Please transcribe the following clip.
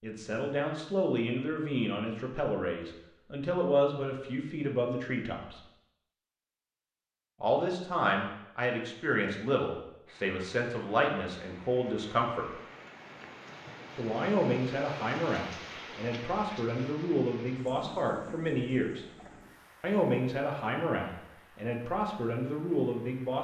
It settled down slowly into the ravine on its repeller rays until it was but a few feet above the treetops. All this time I had experienced little save a sense of lightness and cold discomfort. The Wyomings had a high morale and had prospered under the rule of Big Boss Hart for many years.